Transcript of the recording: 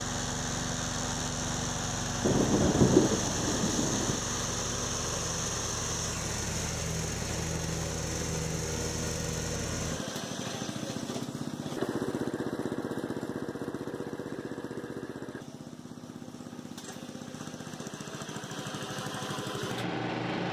(no speech)